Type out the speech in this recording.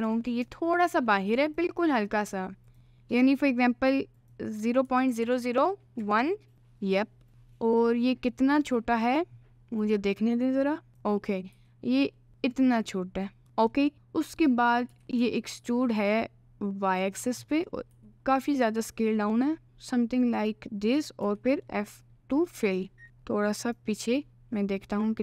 हूँ कि ये थोड़ा सा बाहर है, बिल्कुल हल्का सा, यानी फॉर एग्जांपल 0.001, यप। और ये कितना छोटा है मुझे देखने दें ज़रा। ओके, ये इतना छोटा है। ओके, उसके बाद ये एक्सट्रूड है वाई एक्सिस पे, काफ़ी ज़्यादा स्केल डाउन है, समथिंग लाइक दिस, और फिर F2 फिल। थोड़ा सा पीछे मैं देखता हूँ